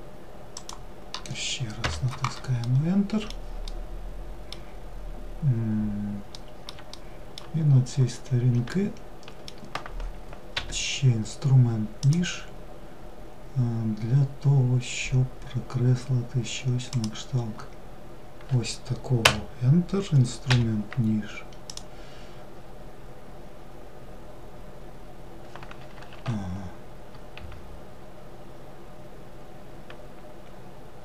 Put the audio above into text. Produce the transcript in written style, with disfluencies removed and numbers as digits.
Ще раз натискаємо Enter. І на цій сторінці ще інструмент ніж для того, щоб прикреслити щось на кшталт ось такого. Enter, інструмент ніж.